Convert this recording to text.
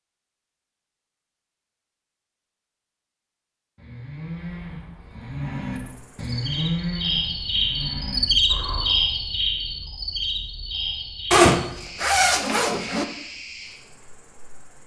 (no speech)